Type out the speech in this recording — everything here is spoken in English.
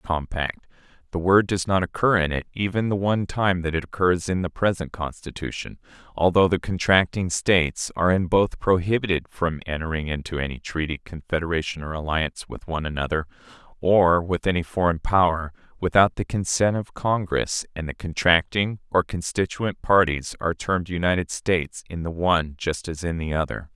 compact. The word does not occur in it, even the one time that it occurs in the present Constitution, although the contracting states are in both prohibited from entering into any treaty, confederation, or alliance with one another, or with any foreign power, without the consent of Congress, and the contracting or constituent parties are termed United States in the one just as in the other.